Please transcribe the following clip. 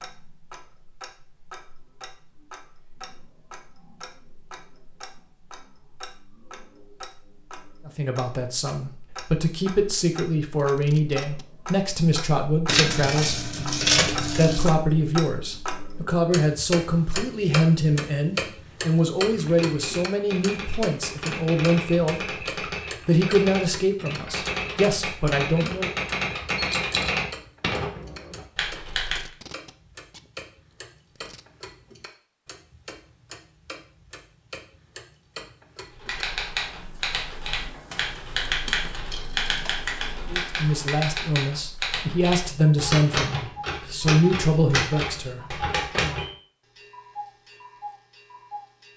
Nothing about that sum, but to keep it secretly for a rainy day. Next to Miss Trotwood, said Traddles, that property of yours. Micawber had so completely hemmed him in, and was always ready with so many new points if an old one failed, that he could not escape from us. Yes, but I don't know. In his last illness, he asked them to send for me, so new trouble has vexed her.